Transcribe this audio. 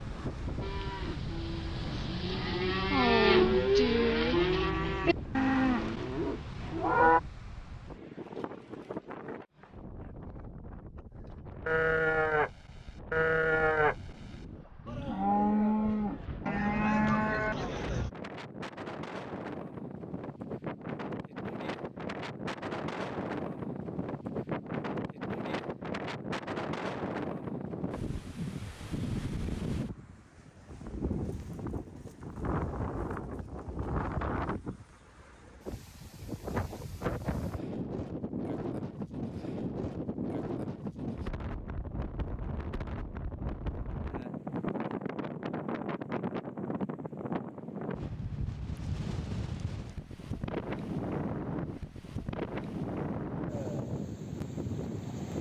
Oh, dude.